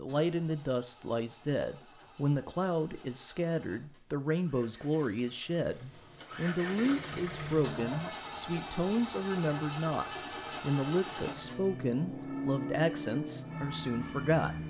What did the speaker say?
The light in the dust lies dead. When the cloud is scattered, the rainbow's glory is shed. When the lute is broken, sweet tones are remembered not. When the lips have spoken, loved accents are soon forgot.